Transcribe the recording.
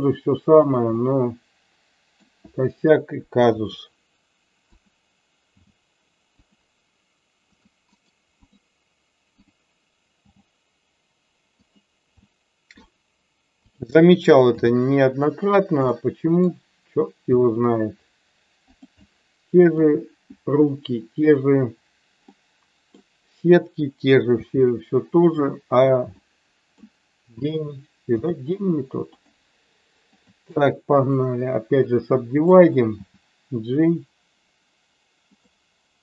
Все самое, но косяк и казус. Замечал это неоднократно, а почему, черт его знает. Те же руки, те же сетки, те же все тоже, а день, видать, день не тот. Так, погнали. Опять же, subdividing J.